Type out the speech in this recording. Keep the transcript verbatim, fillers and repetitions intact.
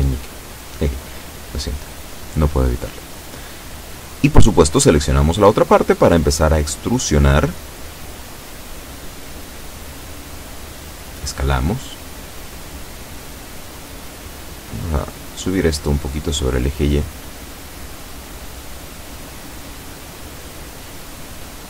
Eh, lo siento, no puedo evitarlo. Y por supuesto seleccionamos la otra parte para empezar a extrusionar. Escalamos. Vamos a subir esto un poquito sobre el eje Y.